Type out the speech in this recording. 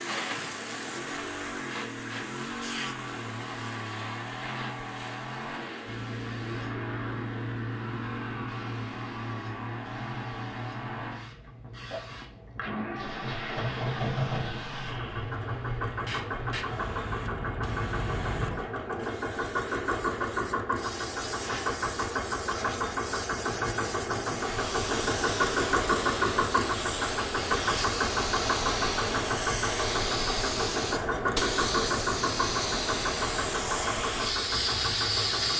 (no speech)